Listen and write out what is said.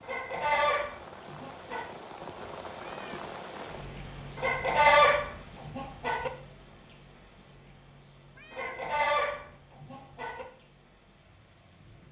(no speech)